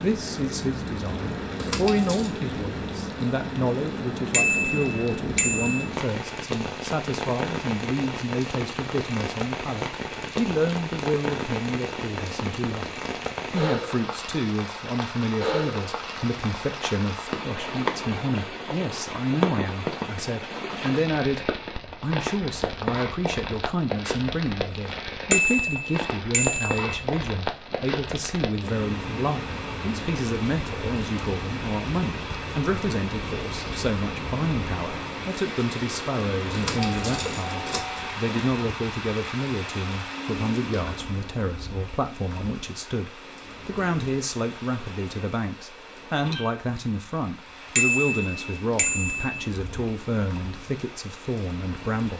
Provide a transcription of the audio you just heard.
This suits his design, for in all his ways, and that knowledge which is like pure water to one that thirsts, and satisfies and leaves no taste of bitterness on the palate, he learned the will of him that called us into life. He had fruits, too, of unfamiliar flavours, and a confection of fresh meats and honey. "Yes, I know I am," I said, and then added, "I'm sure, sir, I appreciate your kindness in bringing me here." He appeared to be gifted with an owlish vision, able to see with very little light. These pieces of metal, as you call them, are money, and represent, of course, so much buying power. I took them to be sparrows and things of that kind. They did not look altogether familiar to me, 100 yards from the terrace or platform on which it stood. The ground here sloped rapidly to the banks, and, like that in the front, was a wilderness with rock and patches of tall fern and thickets of thorn and bramble.